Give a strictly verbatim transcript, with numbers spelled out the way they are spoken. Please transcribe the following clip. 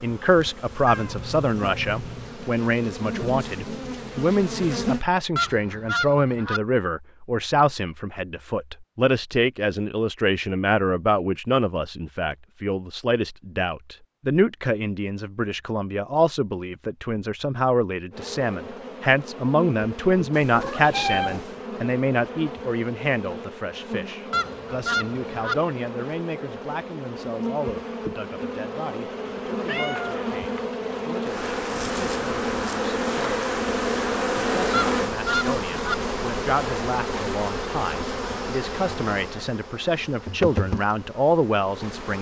In Kursk, a province of southern Russia, when rain is much wanted, the woman sees a passing stranger and throw him into the river, or souse him from head to foot. Let us take as an illustration a matter about which none of us, in fact, feel the slightest doubt. The Nootka Indians of British Columbia also believe that twins are somehow related to salmon. Hence, among them, twins may not catch salmon, and they may not eat or even handle the fresh fish. Thus, in New Caledonia, the rainmakers blacken themselves all over, dug up a dead body, took the blows to a cane, In Macedonia, when a drought has lasted a long time, it is customary to send a procession of children round to all the wells and springs